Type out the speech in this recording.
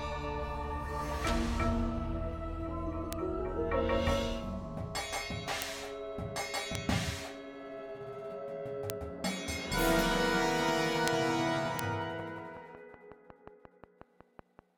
(no speech)